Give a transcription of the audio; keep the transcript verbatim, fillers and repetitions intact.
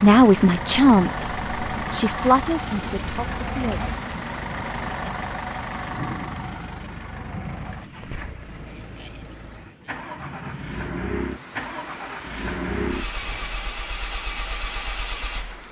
Now is my chance. She fluttered into the top of the oak.